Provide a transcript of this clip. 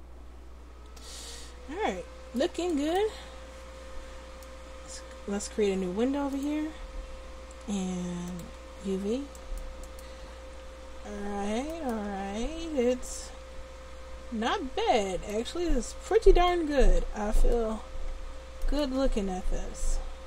Alright, looking good. Let's create a new window over here. And UV. Alright, it's not bad. Actually, it's pretty darn good. I feel good looking at this.